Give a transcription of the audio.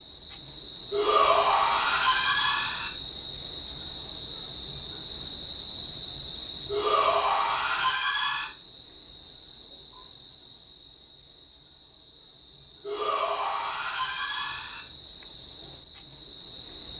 (no speech)